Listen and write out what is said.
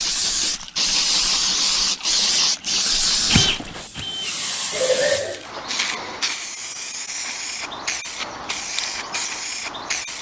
(no speech)